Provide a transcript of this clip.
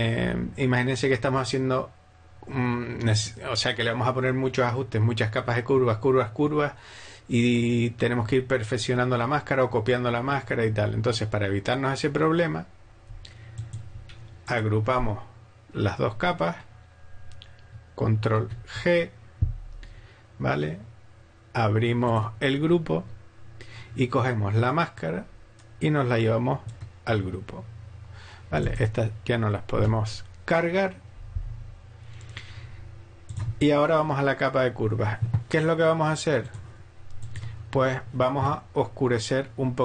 Imagínense que estamos haciendo, o sea que le vamos a poner muchos ajustes, muchas capas de curvas, y tenemos que ir perfeccionando la máscara o copiando la máscara y tal. Entonces, para evitarnos ese problema, agrupamos las dos capas, control G, ¿vale? Abrimos el grupo y cogemos la máscara y nos la llevamos al grupo, ¿vale? Estas ya no las podemos cargar. Y ahora vamos a la capa de curvas. ¿Qué es lo que vamos a hacer? Pues vamos a oscurecer un poco